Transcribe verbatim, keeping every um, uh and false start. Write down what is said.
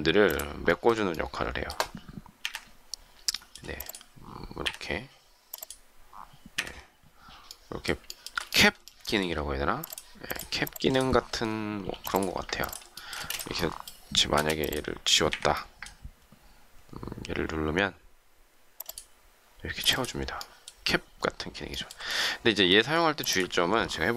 들을 메꿔주는 역할을 해요. 네, 이렇게 네. 이렇게 캡 기능이라고 해야 되나? 네, 캡 기능 같은 뭐 그런 것 같아요. 이렇게 만약에 얘를 지웠다, 음, 얘를 누르면 이렇게 채워줍니다. 캡 같은 기능이죠. 근데 이제 얘 사용할 때 주의점은 제가 해보